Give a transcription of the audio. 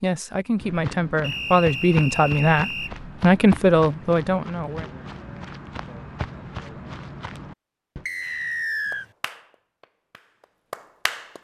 Yes, I can keep my temper. Father's beating taught me that. And I can fiddle, though I don't know where.